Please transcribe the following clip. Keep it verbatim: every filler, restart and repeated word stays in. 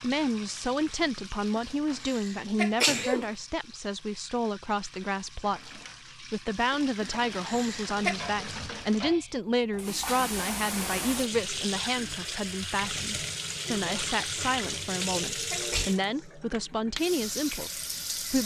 The man was so intent upon what he was doing that he never heard our steps as we stole across the grass plot. With the bound of a tiger, Holmes was on his back, and an instant later Lestrade and I had him by either wrist and the handcuffs had been fastened. Then I sat silent for a moment, and then, with a spontaneous impulse,